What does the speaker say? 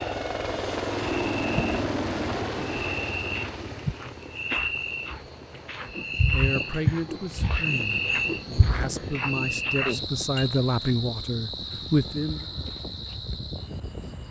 Air pregnant with spring, rasp of my steps beside the lapping water within.